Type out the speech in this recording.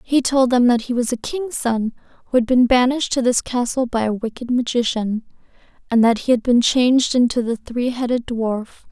He told them that he was a king's son who had been banished to this castle by a wicked magician, and that he had been changed into the 3-headed dwarf.